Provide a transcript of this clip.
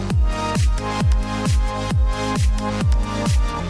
(no speech)